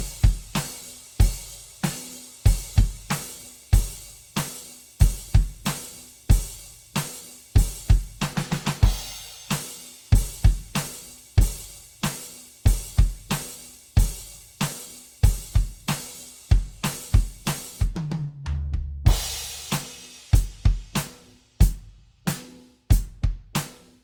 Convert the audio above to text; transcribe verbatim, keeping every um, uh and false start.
(no speech)